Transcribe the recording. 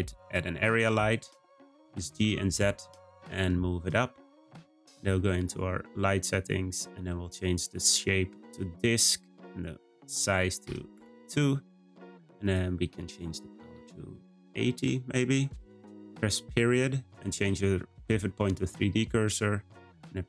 add an area light, use G and Z and move it up. Then we'll go into our light settings and then we'll change the shape to disk and the size to 2. And then we can change the power to 80 maybe. Press period and change the pivot point to 3D cursor. And then